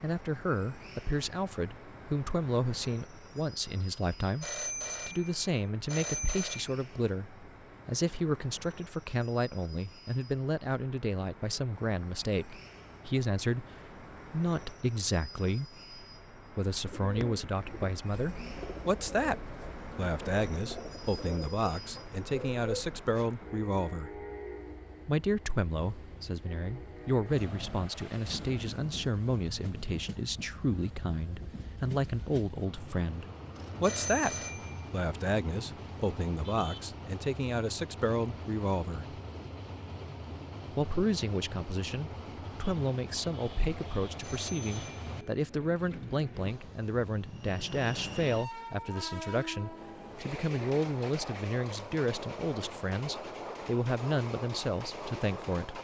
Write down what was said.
and after her appears Alfred, whom Twemlow has seen once in his lifetime, to do the same and to make a pasty sort of glitter, as if he were constructed for candlelight only, and had been let out into daylight by some grand mistake. He is answered, "Not exactly." Whether Sophronia was adopted by his mother? "What's that?" laughed Agnes, opening the box, and taking out a 6-barrelled revolver. "My dear Twemlow," says Mary, "your ready response to Anastasia's unceremonious invitation is truly kind, and like an old friend." "What's that?" laughed Agnes, opening the box, and taking out a 6-barrelled revolver. While perusing which composition, Twemlow makes some opaque approach to perceiving that if the Reverend and the Reverend fail, after this introduction, to become enrolled in the list of Veneering's dearest and oldest friends, they will have none but themselves to thank for it.